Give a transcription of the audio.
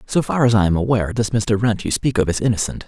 So far as I am aware, this Mr. Wrent you speak of is innocent.